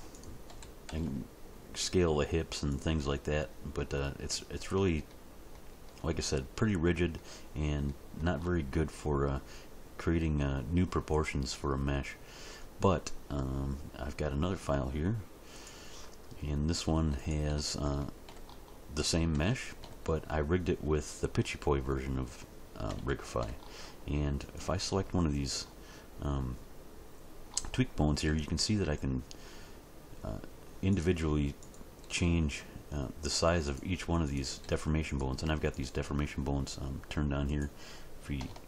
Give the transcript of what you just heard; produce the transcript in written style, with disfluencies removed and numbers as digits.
and scale the hips and things like that. But it's really, like I said, pretty rigid and not very good for creating new proportions for a mesh. But I've got another file here, and this one has the same mesh, but I rigged it with the Pitchy Poi version of Rigify. And if I select one of these tweak bones here, you can see that I can individually change the size of each one of these deformation bones. And I've got these deformation bones turned on here. If we